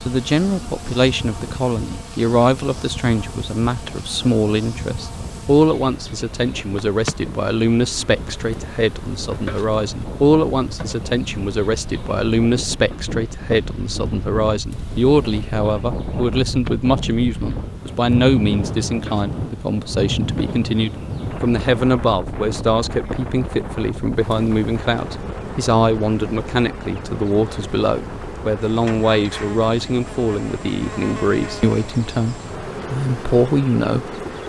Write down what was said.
To the general population of the colony, the arrival of the stranger was a matter of small interest. All at once his attention was arrested by a luminous speck straight ahead on the southern horizon. The orderly, however, who had listened with much amusement, was by no means disinclined for the conversation to be continued. From the heaven above, where stars kept peeping fitfully from behind the moving clouds, his eye wandered mechanically to the waters below, where the long waves were rising and falling with the evening breeze. Waiting tone. I am poor, you know.